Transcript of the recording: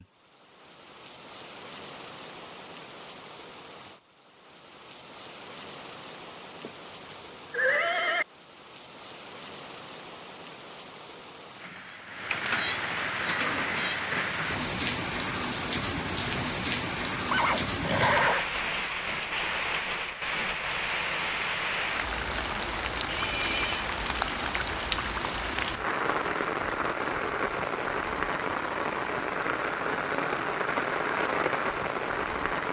(no speech)